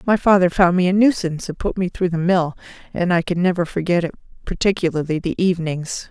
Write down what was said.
My father found me a nuisance and put me through the mill, and I can never forget it, particularly the evenings.